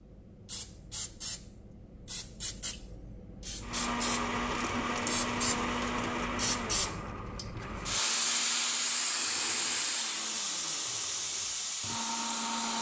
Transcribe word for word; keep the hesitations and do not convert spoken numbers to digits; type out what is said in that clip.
(no speech)